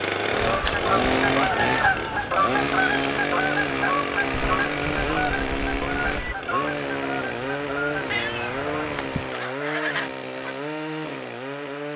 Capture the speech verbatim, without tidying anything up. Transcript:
(no speech)